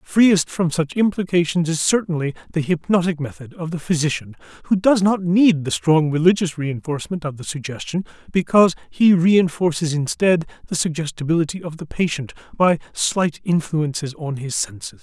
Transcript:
Freest from such implications is certainly the hypnotic method of the physician, who does not need the strong religious reinforcement of the suggestion, because he reinforces instead the suggestibility of the patient by slight influences on his senses.